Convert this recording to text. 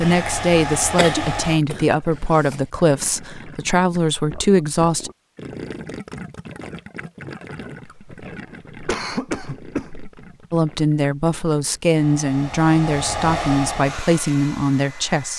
The next day, the sledge attained the upper part of the cliffs. The travelers were too exhausted. Enveloped in their buffalo skins and drying their stockings by placing them on their chests.